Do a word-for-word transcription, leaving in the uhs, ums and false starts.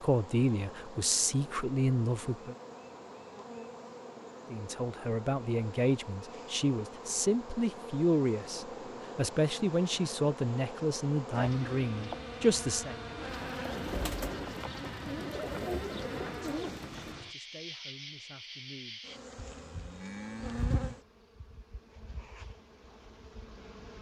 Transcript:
Cordelia was secretly in love with Bernard. Being told her about the engagement, she was simply furious, especially when she saw the necklace and the diamond ring. Just the same, to stay home this afternoon.